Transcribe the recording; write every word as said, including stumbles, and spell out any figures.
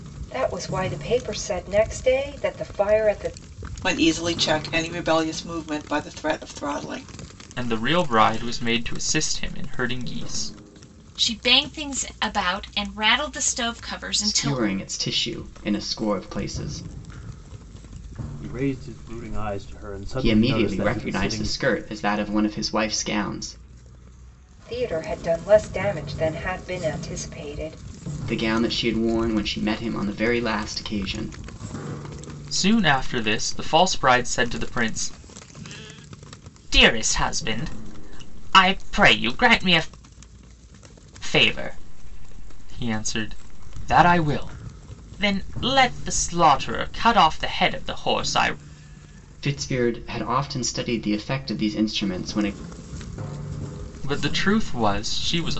That was why the paper said next day that the fire at the might easily check any rebellious movement by the threat of throttling. And the real bride was made to assist him in herding geese. She banged things about and rattled the stove covers until... skewering its tissue in a score of places. He raised his brooding eyes to her and suddenly he immediately recognized the skirt as that of one of his wife's gowns. Theodore had done less damage than had been anticipated. The gown that she had worn when she met him on the very last occasion. Soon after this, the false bride said to the prince, "Dearest husband, I pray you grant me a favor." He answered, "That I will." "Then let the slaughterer cut off the head of the horse I..." Fitzbeard had often studied the effect of these instruments when it... But the truth was, she was